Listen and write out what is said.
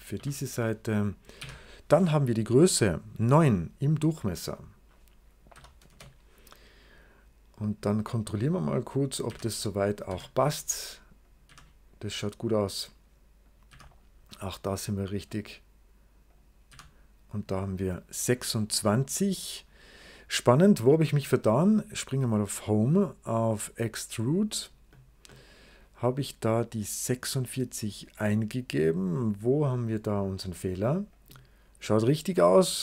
für diese Seite. Dann haben wir die Größe 9 im Durchmesser. Und dann kontrollieren wir mal kurz, ob das soweit auch passt. Das schaut gut aus. Auch da sind wir richtig. Und da haben wir 26. Spannend, wo habe ich mich vertan? Springen wir mal auf Home, auf Extrude. Habe ich da die 46 eingegeben. Wo haben wir da unseren Fehler? Schaut richtig aus.